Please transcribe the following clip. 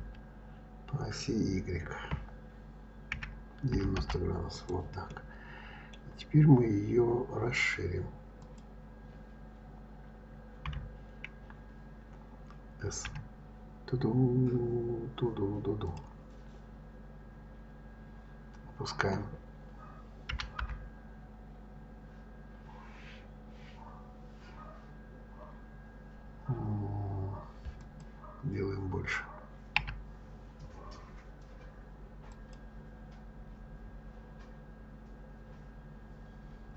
по оси Y. 90 градусов. Вот так. И теперь мы ее расширим. S. Туду. Опускаем. Делаем больше.